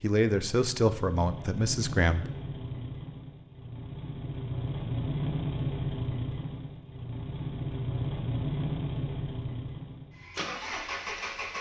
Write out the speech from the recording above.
He lay there so still for a moment that Mrs. Graham